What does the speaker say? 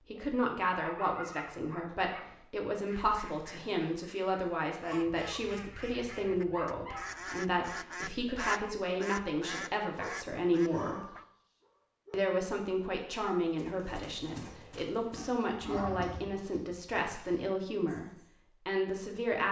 He could not gather what was vexing her, but it was impossible to him to feel otherwise than that she was the prettiest thing in the world, and that if he could have his way nothing should ever vex her any more. There was something quite charming in her pettishness. It looked so much more like innocent distress than ill humour, and the severe